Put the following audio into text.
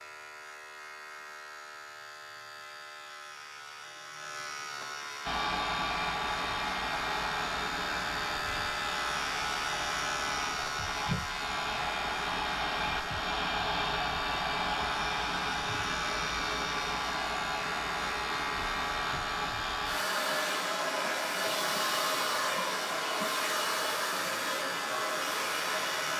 (no speech)